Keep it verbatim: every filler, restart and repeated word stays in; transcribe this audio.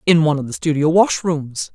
in one of the studio washrooms.